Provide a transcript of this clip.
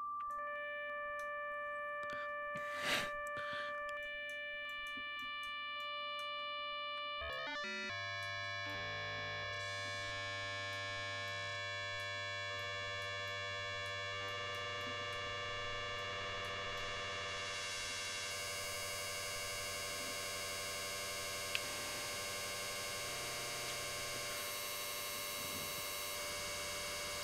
(no speech)